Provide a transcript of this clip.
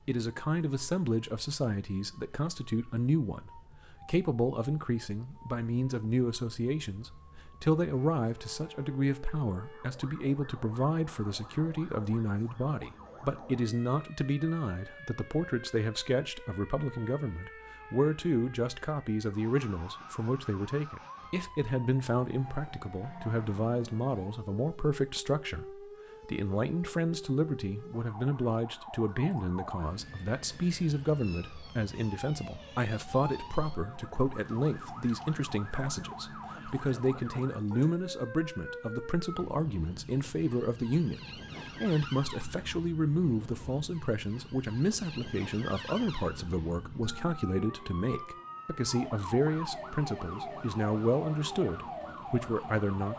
It is a kind of assemblage of societies that constitute a new one, capable of increasing, by means of new associations, till they arrive to such a degree of power as to be able to provide for the security of the united body. But it is not to be denied that the portraits they have sketched of republican government were too just copies of the originals from which they were taken. If it had been found impracticable to have devised models of a more perfect structure, the enlightened friends to liberty would have been obliged to abandon the cause of that species of government as indefensible. I have thought it proper to quote at length these interesting passages, because they contain a luminous abridgment of the principal arguments in favor of the Union, and must effectually remove the false impressions which a misapplication of other parts of the work was calculated to make. The efficacy of various principles is now well understood, which were either not